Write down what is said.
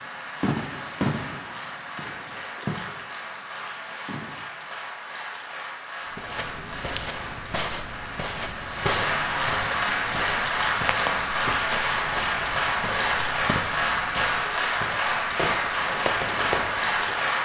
(no speech)